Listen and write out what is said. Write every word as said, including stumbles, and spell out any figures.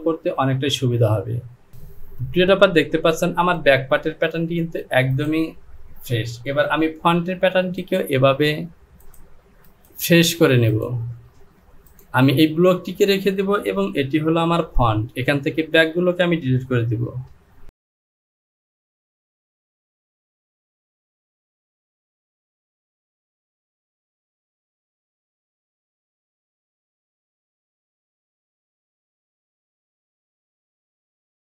করতে অনেকটাই সুবিধা হবে। প্রিয় টপার দেখতে পাচ্ছেন আমার ব্যাক পার্টের প্যাটার্নটি কিন্তু একদমই ফ্রেশ। এবার আমি ফ্রন্টের প্যাটার্নটিকেও এভাবে ফ্রেশ করে নেব। আমি এই ব্লকটিকে রেখে দেব এবং এটি হলো আমার ফন্ট। এখান থেকে ব্যাকগুলোকে আমি ডিলিট করে দেব।